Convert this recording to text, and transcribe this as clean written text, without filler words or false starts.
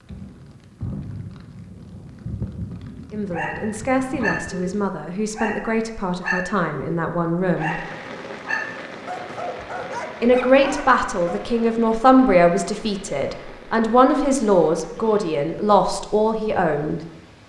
Invalid, and scarcely less to his mother, who spent the greater part of her time in that one room. In a great battle, the King of Northumbria was defeated, and one of his lords, Gordian, lost all he owned.